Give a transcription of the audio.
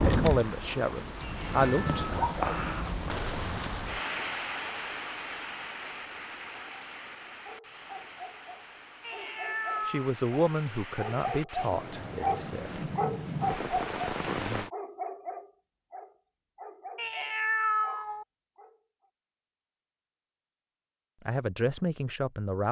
They call him Sharon. I looked. She was a woman who could not be taught, it is said. I have a dressmaking shop in the